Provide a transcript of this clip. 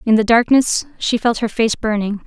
In the darkness, she felt her face burning.